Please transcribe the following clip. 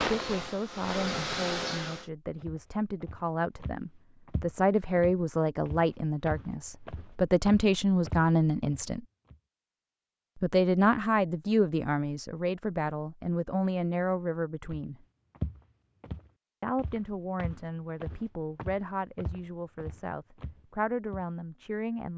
Dick was so sodden and cold and wretched that he was tempted to call out to them. The sight of Harry was like a light in the darkness, but the temptation was gone in an instant. But they did not hide the view of the armies, arrayed for battle, and with only a narrow river between. They galloped into Warrenton, where the people, red-hot as usual for the South, crowded around them, cheering and